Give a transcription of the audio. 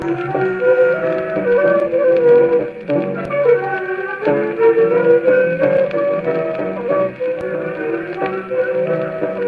(no speech)